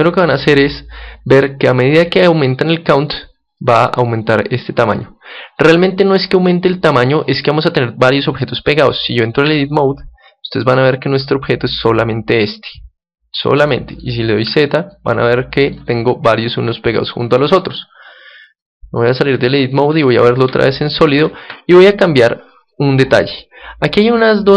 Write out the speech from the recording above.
lo que van a hacer es ver que a medida que aumentan el count va a aumentar este tamaño. Realmente no es que aumente el tamaño, es que vamos a tener varios objetos pegados. Si yo entro al Edit Mode, ustedes van a ver que nuestro objeto es solamente este. Solamente. Y si le doy Z, van a ver que tengo varios unos pegados junto a los otros. Voy a salir del Edit Mode y voy a verlo otra vez en sólido. Y voy a cambiar un detalle. Aquí hay unas dos